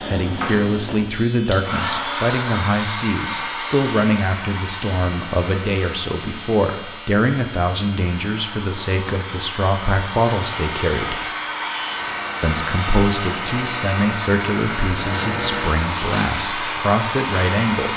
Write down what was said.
heading fearlessly through the darkness, fighting the high seas, still running after the storm of a day or so before, daring 1,000 dangers for the sake of the straw-packed bottles they carried. It's composed of 2 semi-circular pieces of spring brass, crossed at right angles,